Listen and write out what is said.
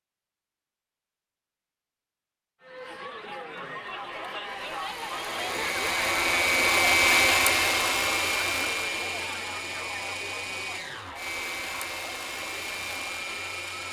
(no speech)